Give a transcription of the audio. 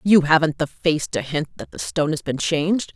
You haven't the face to hint that the stone has been changed?